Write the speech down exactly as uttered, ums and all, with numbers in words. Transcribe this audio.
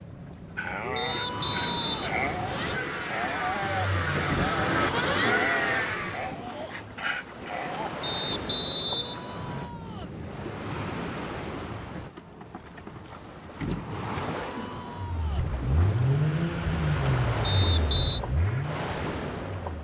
(no speech)